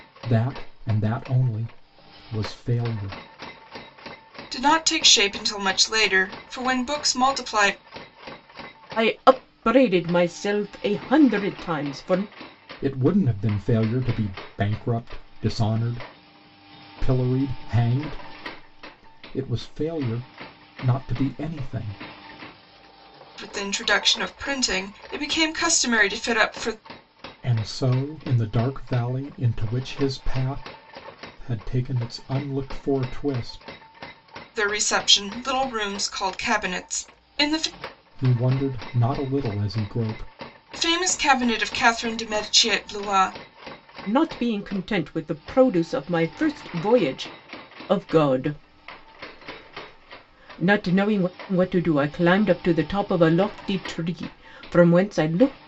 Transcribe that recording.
That, and that only, was failure. Did not take shape until much later, for when books multiplied, I upbraided myself 100 times for... It wouldn't have been failure to be bankrupt, dishonored, pilloried, hanged. It was failure not to be anything. With the introduction of printing, it became customary to fit up for... And so, in the dark valley into which his path had taken its unlooked-for twist, their reception, little rooms called cabinets. In the... He wondered not a little as he groped. Famous cabinet of Catherine de Medici at Blois. Not being content with the produce of my first voyage of God. Not knowing what to do, I climbed up to the top of a lofty tree, from whence I looked